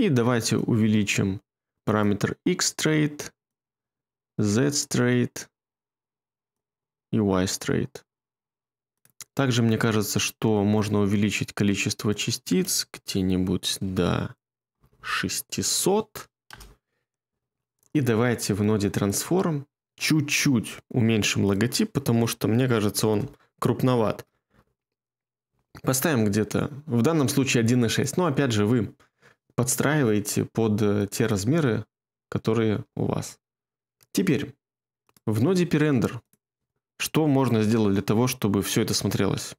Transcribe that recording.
И давайте увеличим параметр X-Straight, Z-Straight и Y-Straight. Также мне кажется, что можно увеличить количество частиц где-нибудь до 600. И давайте в ноде Transform чуть-чуть уменьшим логотип, потому что мне кажется, он крупноват. Поставим где-то, в данном случае 1.6. Но опять же вы подстраиваете под те размеры, которые у вас. Теперь в ноде P-Render что можно сделать для того, чтобы все это смотрелось